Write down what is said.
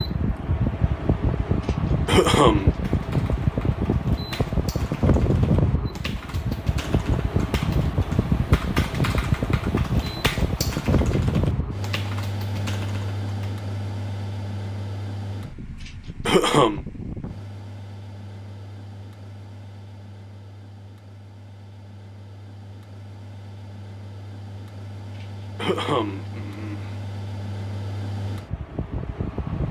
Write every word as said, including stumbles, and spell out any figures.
Um